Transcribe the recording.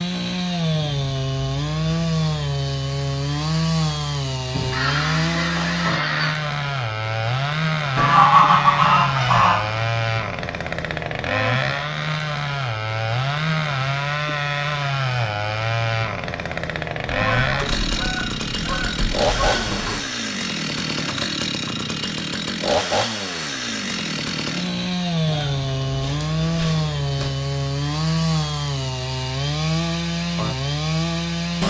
(no speech)